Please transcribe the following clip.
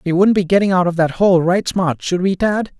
He wouldn't be getting out of that hole, right, Smart? Should we, Tad?